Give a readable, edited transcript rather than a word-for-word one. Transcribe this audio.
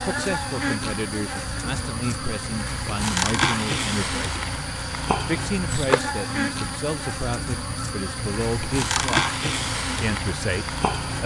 Successful competitors are constantly pressing to find the marginal enterprise, fixing a price that leaves themselves a profit but is below his cost. Anthracite,